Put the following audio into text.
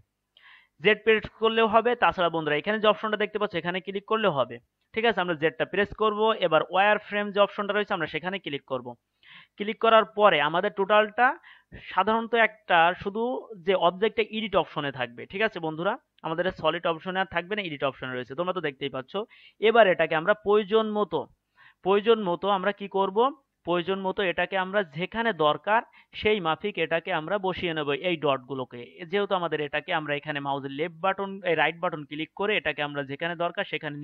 Z press করলেও হবে, তাছাড়া বন্ধুরা এখানে যে অপশনটা দেখতে পাচ্ছ এখানে ক্লিক করলেও হবে। ঠিক আছে, আমরা জেডটা প্রেস করব। এবার ওয়্যার ফ্রেম যে অপশনটা রয়েছে আমরা সেখানে ক্লিক করব। ক্লিক করার পরে আমাদের টোটালটা সাধারণত একটা শুধু যে অবজেক্টটা এডিট অপশনে থাকবে। ঠিক আছে বন্ধুরা, আমাদের সলিড অপশনে আর থাকবে না, এডিট অপশনে রয়েছে, তোমরা তো দেখতেই পাচ্ছ। এবার এটাকে আমরা প্রয়োজন মতো আমরা কি করব, প্রয়োজন মতো এটাকে আমরা যেখানে দরকার সেই মাফিক এটাকে আমরা বসিয়ে নেব এই ডটগুলোকে। যেহেতু আমাদের এটাকে আমরা এখানে মাউসের রাইট বাটন ক্লিক করে এটাকে আমরা যেখানে দরকার সেখানে